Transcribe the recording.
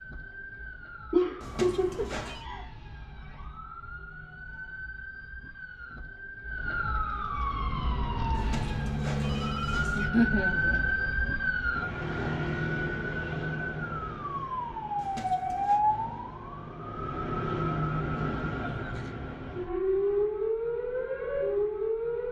(no speech)